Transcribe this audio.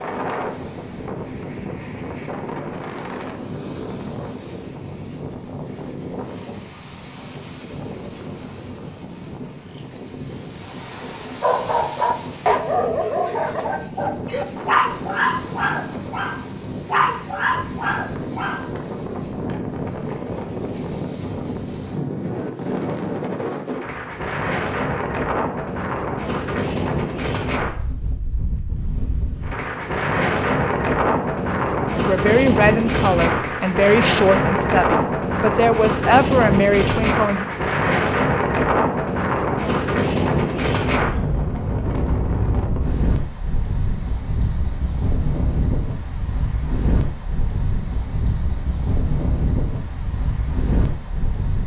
Were very red in color and very short and stubby, but there was ever a merry twinkle in